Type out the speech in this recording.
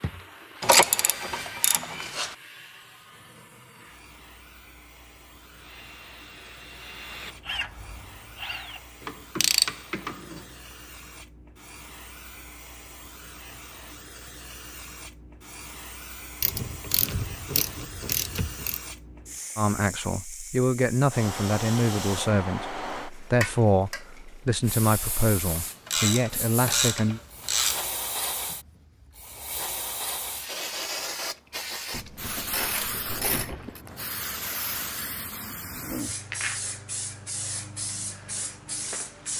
Arm axle. You will get nothing from that immovable servant. Therefore, listen to my proposal. The yet elastic and